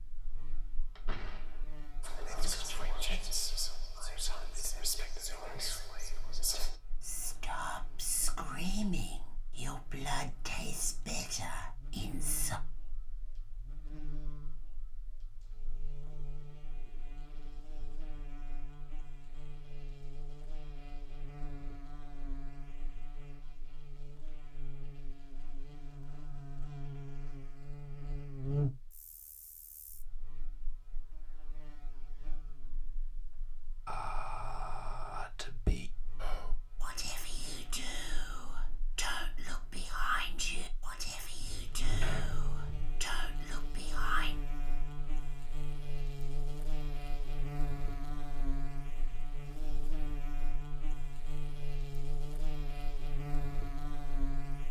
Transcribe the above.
Stop screaming. Your blood tastes better inside.